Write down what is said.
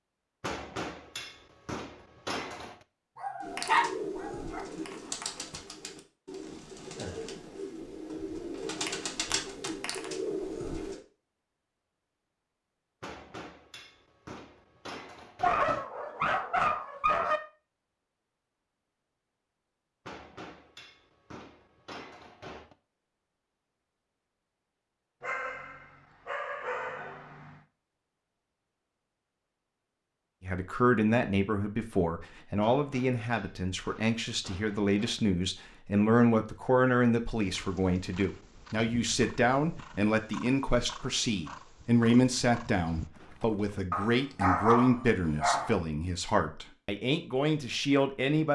Had occurred in that neighborhood before, and all of the inhabitants were anxious to hear the latest news and learn what the coroner and the police were going to do. Now you sit down and let the inquest proceed. And Raymond sat down, but with a great and growing bitterness filling his heart. I ain't going to shield anybody